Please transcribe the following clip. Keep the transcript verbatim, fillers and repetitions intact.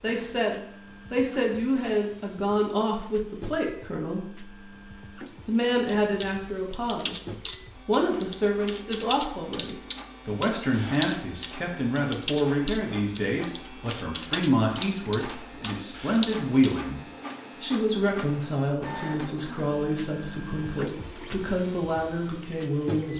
They said, they said you had gone off with the plate, Colonel. The man added after a pause. One of the servants is off already. The western half is kept in rather poor repair these days, but from Fremont eastward, it is splendid wheeling. She was reconciled to Missus Crawley subsequently, because the latter became William's